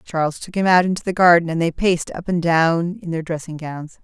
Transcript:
Charles took him out into the garden, and they paced up and down in their dressing gowns.